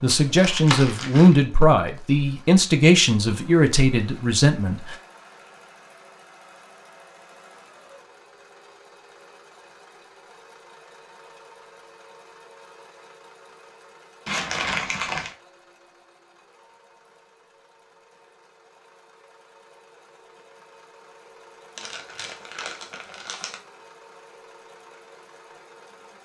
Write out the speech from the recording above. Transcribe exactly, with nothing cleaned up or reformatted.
the suggestions of wounded pride, the instigations of irritated resentment.